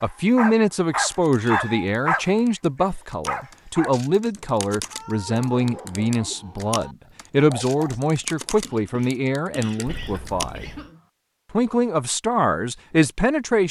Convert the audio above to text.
A few minutes of exposure to the air changed the buff color to a livid color resembling venous blood. It absorbed moisture quickly from the air and liquefied. Twinkling of stars is penetration